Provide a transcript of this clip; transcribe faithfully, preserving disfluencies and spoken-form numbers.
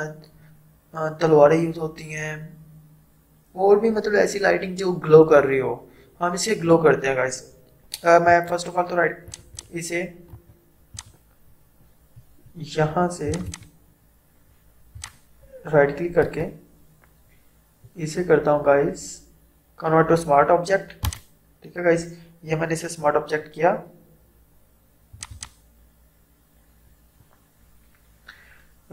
तलवारें यूज होती हैं, और भी मतलब ऐसी लाइटिंग जो ग्लो कर रही हो, हम इसे ग्लो करते हैं गाइस। मैं फर्स्ट ऑफ ऑल तो राइट इसे यहाँ से राइट क्लिक करके इसे करता हूँ guys convert to smart object. ठीक है गाइस, ये मैंने इसे स्मार्ट ऑब्जेक्ट किया।